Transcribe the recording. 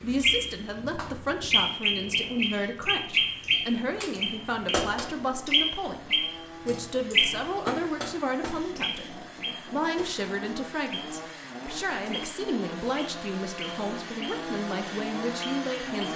The assistant had left the front shop for an instant when he heard a crash, and hurrying in he found a plaster bust of Napoleon, which stood with several other works of art upon the counter, lying shivered into fragments. "Sure I am exceedingly obliged to you, Mr. Holmes, for the workmanlike way in which you laid hands